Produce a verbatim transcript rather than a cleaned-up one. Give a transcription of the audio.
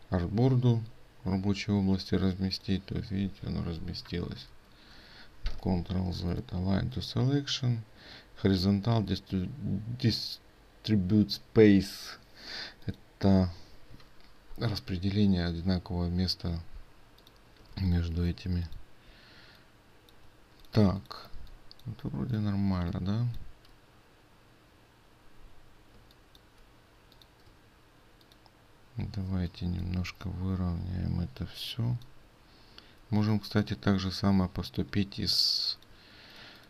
артборду в рабочей области разместить. То есть, видите, оно разместилось. контрол зет, Align to Selection, Horizontal Distribute Space. Это распределение одинакового места между этими. Так, это вроде нормально, да? Давайте немножко выровняем это все. Можем, кстати, так же самое поступить и с